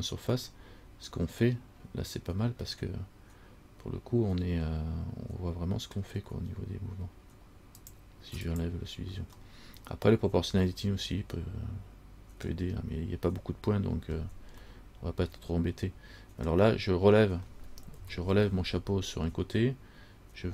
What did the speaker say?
surface. Ce qu'on fait, là c'est pas mal parce que pour le coup on voit vraiment ce qu'on fait quoi, au niveau des mouvements. Si j'enlève la subdivision. Après le proportionality aussi peut aider, hein, mais il n'y a pas beaucoup de points donc on va pas être trop embêté. Alors là je relève mon chapeau sur un côté, je